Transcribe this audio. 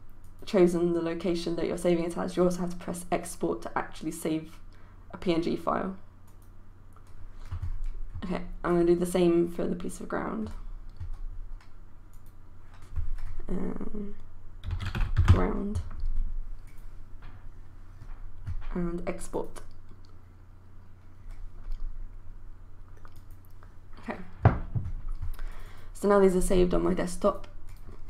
chosen the location that you're saving it as, you also have to press export to actually save a PNG file. Okay, I'm going to do the same for the piece of ground. Ground. And export. Okay. So now these are saved on my desktop.